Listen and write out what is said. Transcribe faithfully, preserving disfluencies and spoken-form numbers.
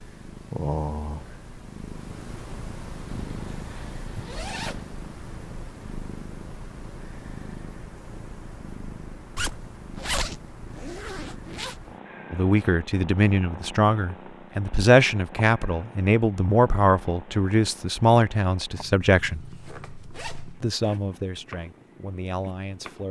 와. The weaker to the dominion of the stronger, and the possession of capital enabled the more powerful to reduce the smaller towns to subjection. The sum of their strength when the alliance flourished.